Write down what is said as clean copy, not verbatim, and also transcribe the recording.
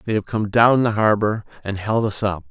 They have come down the harbor and held us up.